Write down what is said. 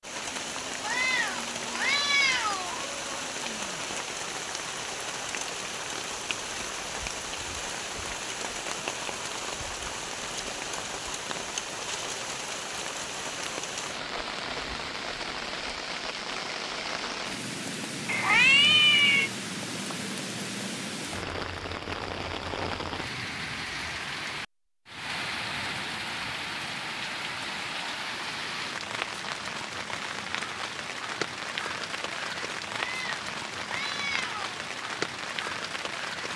(no speech)